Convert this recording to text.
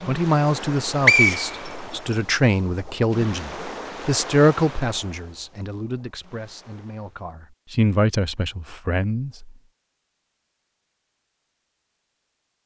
20 miles to the southeast stood a train with a killed engine, hysterical passengers, and a looted express and mail car. She invites our special friends,